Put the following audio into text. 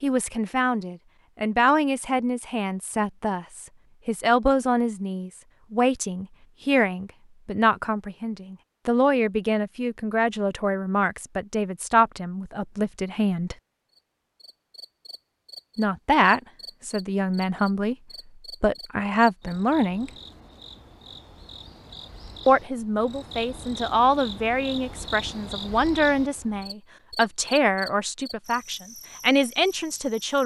He was confounded, and bowing his head in his hands sat thus, his elbows on his knees, waiting, hearing, but not comprehending. The lawyer began a few congratulatory remarks, but David stopped him with uplifted hand. "Not that," said the young man humbly, "but I have been learning." Poured his mobile face into all the varying expressions of wonder and dismay, of terror or stupefaction, and his entrance to the children